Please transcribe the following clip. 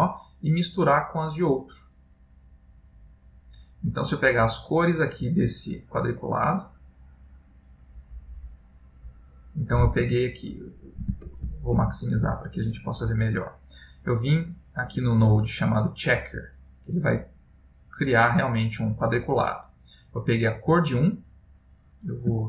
e misturar com as de outro. Então, se eu pegar as cores aqui desse quadriculado, então eu peguei aqui, vou maximizar para que a gente possa ver melhor. Eu vim aqui no node chamado checker, ele vai criar realmente um quadriculado. Eu peguei a cor de um, eu vou